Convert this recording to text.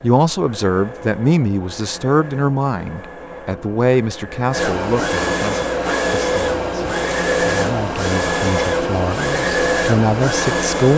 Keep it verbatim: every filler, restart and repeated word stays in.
You also observed that Mimi was disturbed in her mind at the way Mister Castle looked at her husband. I gave a hundred florins to another sick school